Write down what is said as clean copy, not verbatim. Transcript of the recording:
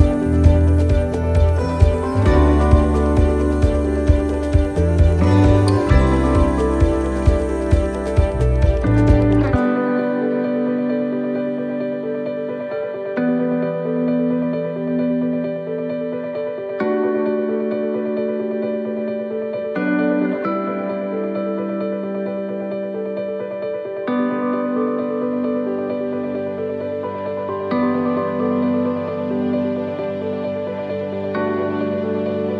(no speech)